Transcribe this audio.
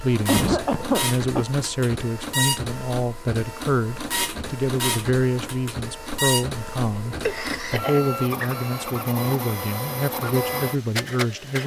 pleadings, and as it was necessary to explain to them all that had occurred, together with the various reasons pro and con, the whole of the arguments were gone over again, after which everybody urged